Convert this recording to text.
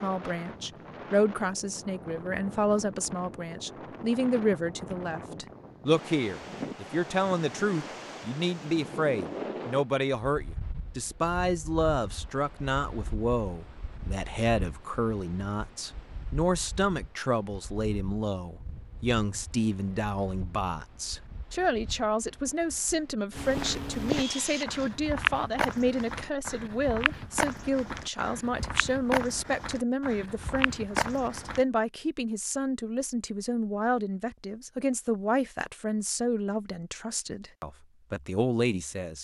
small branch. Road crosses Snake River and follows up a small branch, leaving the river to the left. Look here. If you're telling the truth, you needn't be afraid. Nobody'll hurt you. Despised love struck not with woe, that head of curly knots, nor stomach troubles laid him low, young Stephen Dowling Botts. Surely, Charles, it was no symptom of friendship to me to say that your dear father had made an accursed will. Sir Gilbert Charles might have shown more respect to the memory of the friend he has lost than by keeping his son to listen to his own wild invectives against the wife that friend so loved and trusted. But the old lady says,